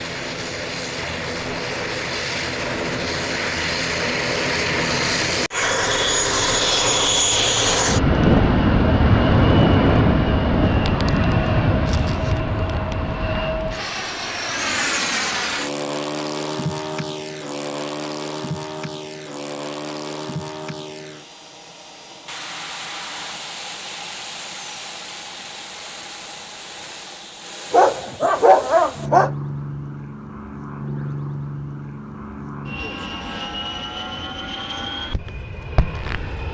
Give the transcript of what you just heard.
(no speech)